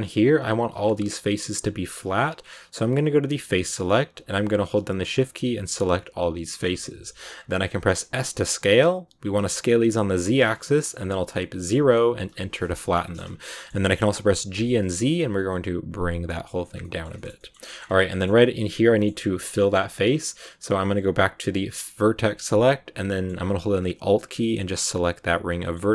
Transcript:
Here, I want all these faces to be flat, so I'm going to go to the face select, and I'm going to hold down the shift key and select all these faces. Then I can press S to scale. We want to scale these on the Z-axis, and then I'll type 0 and enter to flatten them. And then I can also press G and Z, and we're going to bring that whole thing down a bit. All right, and then right in here, I need to fill that face. So I'm going to go back to the vertex select, and then I'm going to hold down the Alt key and just select that ring of vertex.